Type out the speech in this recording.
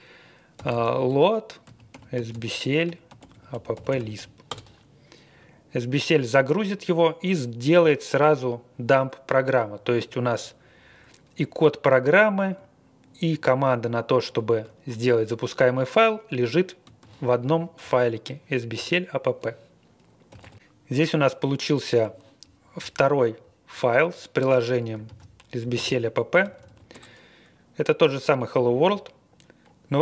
Load SBCL app-lisp. SBCL загрузит его и сделает сразу дамп программы. То есть у нас и код программы, и команда на то, чтобы сделать запускаемый файл, лежит в одном файлике SBCL app. Здесь у нас получился второй файл с приложением SBCL app. Это тот же самый Hello World.